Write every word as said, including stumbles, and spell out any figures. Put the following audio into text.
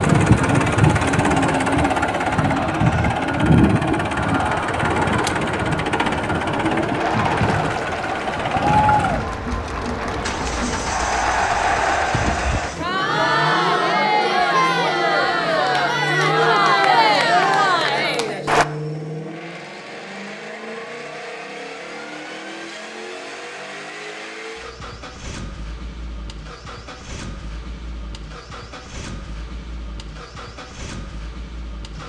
(no speech)